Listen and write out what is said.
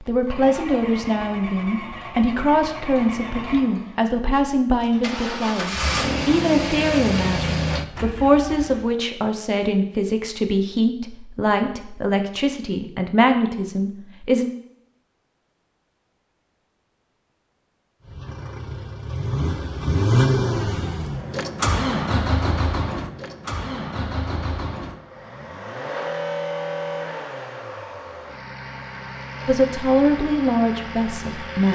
There were pleasant odors now and then, and he crossed currents of perfume, as though passing by invisible flowers. Even ethereal matter, the forces of which are said in physics to be heat, light, electricity, and magnetism, is was a tolerably large vessel now.